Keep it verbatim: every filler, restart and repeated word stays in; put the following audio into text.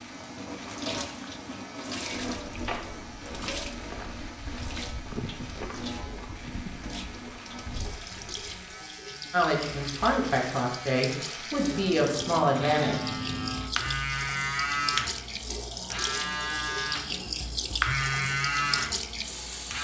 Knowledge of his contract cost, Jay, would be of small advantage.